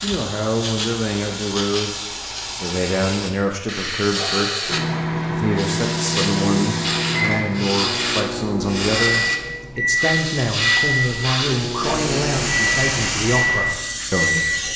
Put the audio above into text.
You know how when they're laying out the rows, they lay down the narrow strip of curb first, and either sets on one hand or flagstones on the other. It stands now in the corner of my room, crying aloud to be taken to the opera. Showing